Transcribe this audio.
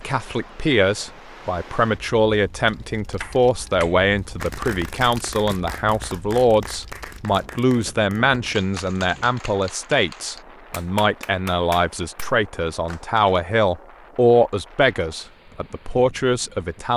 Catholic peers, by prematurely attempting to force their way into the Privy Council and the House of Lords, might lose their mansions and their ample estates, and might end their lives as traitors on Tower Hill, or as beggars at the portures of Italian